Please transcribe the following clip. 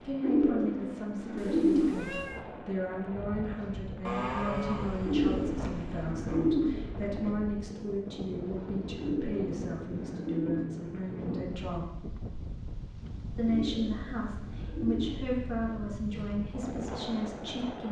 From some severity indicate there are 999 chances in 1,000 that my next word to you will be to prepare yourself for Mr. Durance and Raymond and John. The nation, the house in which her father was enjoying his position as chief